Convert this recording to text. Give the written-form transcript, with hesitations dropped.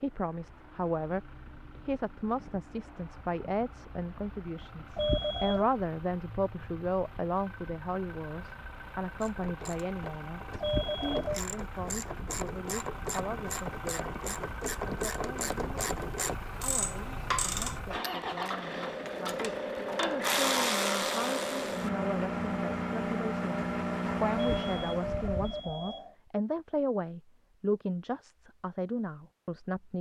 He promised, however, his utmost assistance by aids and contributions, and rather than the Pope should go along to the Holy Wars, unaccompanied by any monarch, he even promised to release a lot of considerations, and that one of them was, however, the master of the ground like this. He was still remaining currently in our resting place when we shed our skin once more, and then fly away, looking just as I do now, through snap